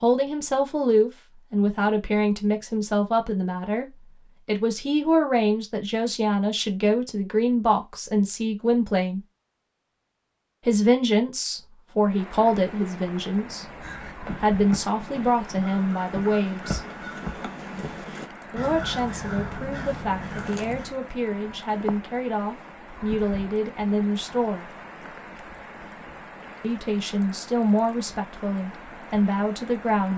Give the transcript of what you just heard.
Holding himself aloof, and without appearing to mix himself up in the matter, it was he who arranged that Josiana should go to the Green Box and see Gwynplaine. His vengeance, for he called it his vengeance, had been softly brought to him by the waves. The Lord Chancellor proved the fact that the heir to a peerage had been carried off, mutilated, and then restored. Salutation still more respectfully, and bowed to the ground